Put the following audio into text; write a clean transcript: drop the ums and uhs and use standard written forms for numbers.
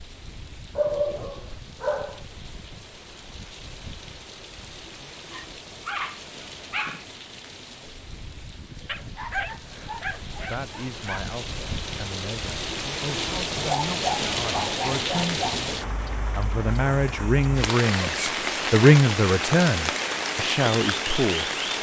That is my alpha and omega. Oh, how could I not be heartbroken? Come for the marriage, ring of rings, the ring of the return. The shower is poor.